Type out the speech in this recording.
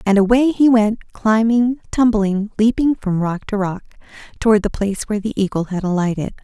And away he went, climbing, tumbling, leaping from rock to rock, toward the place where the eagle had alighted.